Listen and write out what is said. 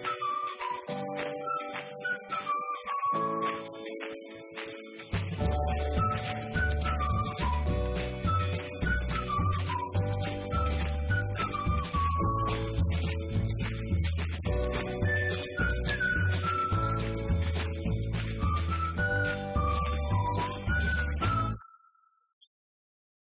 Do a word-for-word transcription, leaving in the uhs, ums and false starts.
(no speech)